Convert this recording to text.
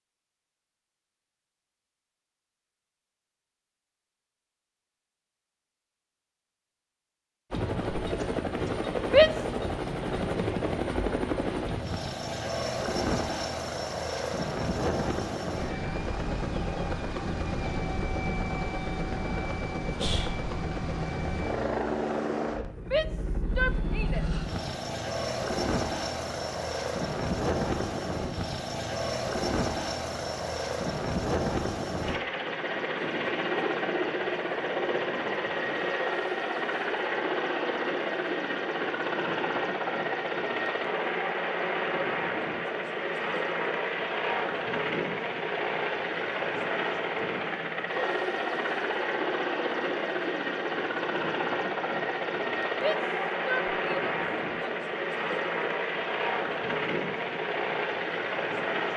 (no speech)